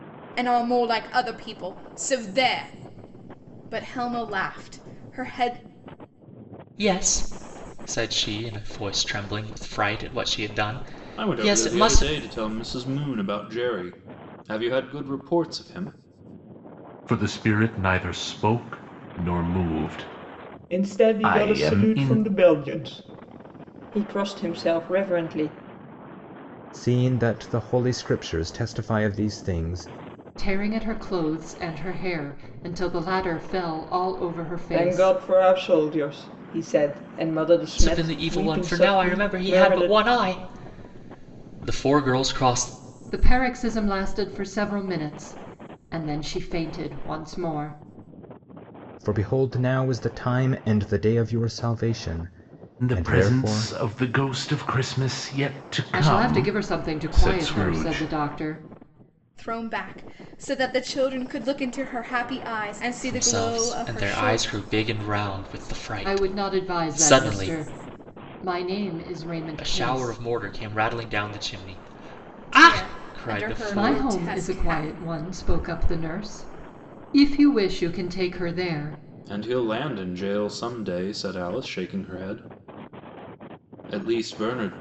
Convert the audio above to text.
and are more like other people, so there." But Helma laughed, her head... "Yes," said she, in a voice trembling with fright at what she had done. "I went over there the other day to tell Mrs. Moon about Jerry. Have you had good reports of him?" For the spirit neither spoke nor moved. Instead, he got a salute from the Belgians. He crossed himself reverently. Seeing that the Holy Scriptures testify of these things, tearing at her clothes and her hair until the latter fell all over her face. "Thank God for our soldiers," he said, and Mother de Smet... "Been the evil one, for now I remember he had but one eye." The 4 girls crossed. The paroxysm lasted for several minutes, and then she fainted once more. "For behold, now is the time and the day of your salvation. The presence of the ghost of Christmas yet to come." "I shall have to give her something to quiet her," said the doctor. Thrown back, so that the children could look into her happy eyes and see the glow of her their eyes grew big and round with the fright. "I would not advise that, suddenly, mister. My name is Raymond Case." A shower of mortar came rattling down the chimney. "Ah!" cried the fool. "My home is a quiet one," spoke up the nurse. "If you wish, you can take her there." "And he'll land in jail some day," said Alice, shaking her head. "At least Bernard